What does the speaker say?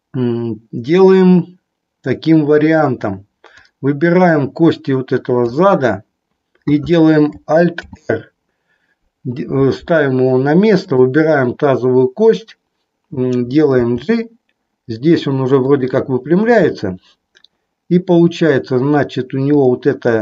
делаем таким вариантом. Выбираем кости вот этого зада и делаем Alt-R. Ставим его на место, выбираем тазовую кость, делаем G. Здесь он уже вроде как выпрямляется. И получается, значит, у него вот это